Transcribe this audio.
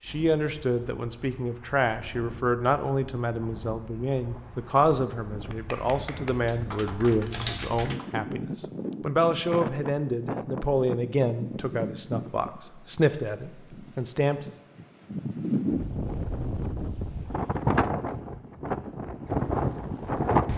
She understood that when speaking of trash, he referred not only to Mademoiselle Bourienne, the cause of her misery, but also to the man who had ruined his own happiness. When Balashov had ended, Napoleon again took out his snuff box, sniffed at it, and stamped it.